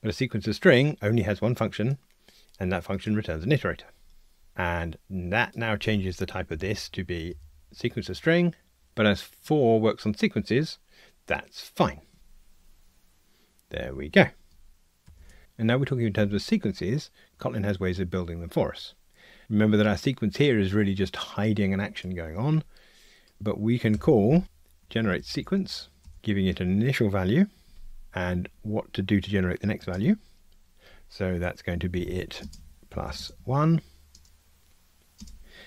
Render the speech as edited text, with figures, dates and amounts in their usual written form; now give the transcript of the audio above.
But a sequencer string only has one function, and that function returns an iterator. And that now changes the type of this to be sequencer string, but as for works on sequences, that's fine. There we go. And now we're talking in terms of sequences. Kotlin has ways of building them for us. Remember that our sequence here is really just hiding an action going on, but we can call generate sequence, giving it an initial value and what to do to generate the next value. So that's going to be it plus 1.